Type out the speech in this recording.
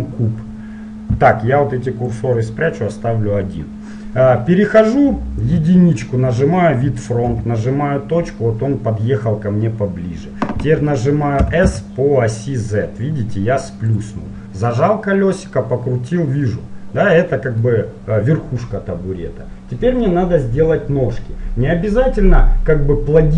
куб. Так, я вот эти курсоры спрячу, оставлю один. Перехожу, единичку нажимаю, вид фронт, нажимаю точку, вот он подъехал ко мне поближе. Теперь нажимаю S по оси Z, видите, я сплюснул. Зажал колесико, покрутил, вижу. Да, это как бы верхушка табурета. Теперь мне надо сделать ножки. Не обязательно как бы плодить.